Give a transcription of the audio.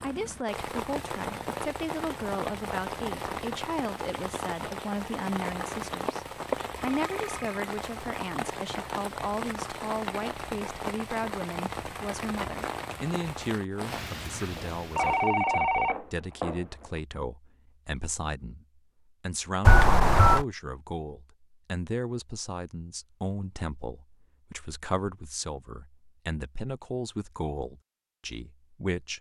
I disliked the whole tribe, except a little girl of about 8, a child, it was said, of one of the unmarried sisters. I never discovered which of her aunts, as she called all these tall, white-faced, heavy-browed women, was her mother. In the interior of the citadel was a holy temple dedicated to Cleito and Poseidon, and surrounded by an enclosure of gold. And there was Poseidon's own temple, which was covered with silver, and the pinnacles with gold, which,